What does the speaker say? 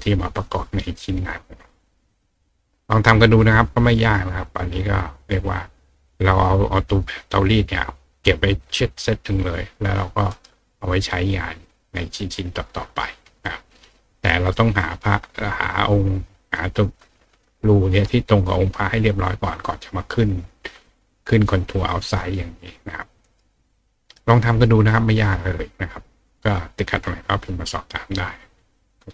ที่มาประกอบในชิ้นงานลองทำกันดูนะครับก็ไม่ยากนะครับอันนี้ก็เรียกว่าเราเอาตัวเตารีดเนี่ยเก็บไปเช็ดเซตถึงเลยแล้วเราก็เอาไว้ใช้งานในชิ้นต่อไปนะครับแต่เราต้องหาองค์หาตัวรูเนี่ยที่ตรงกับองค์พระให้เรียบร้อยก่อนจะมาขึ้นคอนทัวร์เอาไซด์อย่างนี้นะครับลองทำกันดูนะครับไม่ยากเลยนะครับก็ติดขัดตรงไหนก็พิมพ์มาสอบถามได้